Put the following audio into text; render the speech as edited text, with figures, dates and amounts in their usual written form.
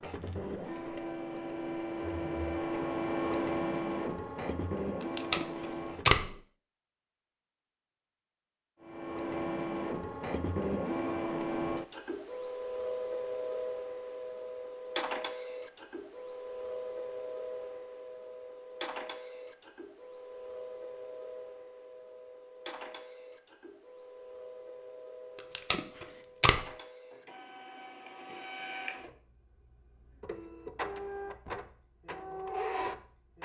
(no speech)